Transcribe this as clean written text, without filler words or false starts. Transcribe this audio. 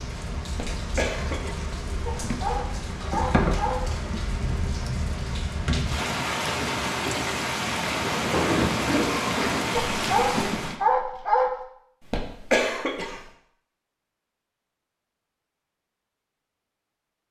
(no speech)